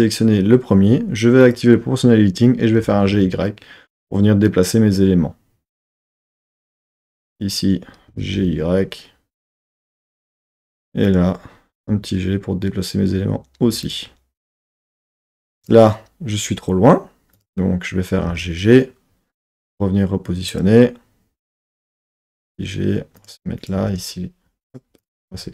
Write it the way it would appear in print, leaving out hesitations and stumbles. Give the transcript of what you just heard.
sélectionner le premier, je vais activer le proportional editing et je vais faire un GY pour venir déplacer mes éléments. Ici, GY. Et là, un petit G pour déplacer mes éléments aussi. Là, je suis trop loin, donc je vais faire un GG, revenir repositionner. G, on va se mettre là, ici. Hop, on va